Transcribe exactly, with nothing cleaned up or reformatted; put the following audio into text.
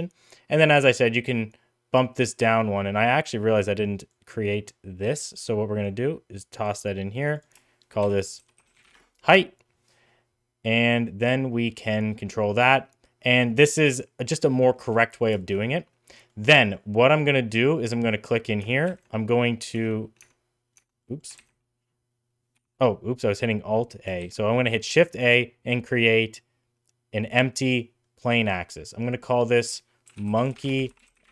And then, as I said, you can bump this down one. And I actually realized I didn't create this. So what we're going to do is toss that in here, call this height. And then we can control that. And this is just a more correct way of doing it. Then what I'm going to do is I'm going to click in here. I'm going to, oops. Oh, oops, I was hitting Alt A. So I'm going to hit Shift A and create an empty plane axis. I'm going to call this monkey